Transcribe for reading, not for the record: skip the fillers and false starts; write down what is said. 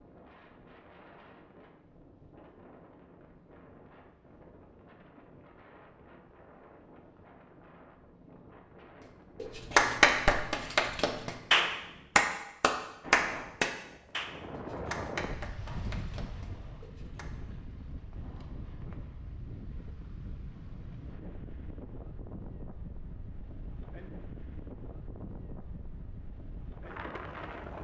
(no speech)